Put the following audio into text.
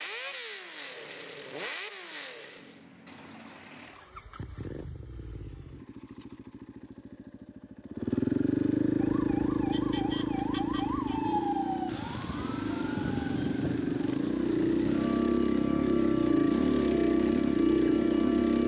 (no speech)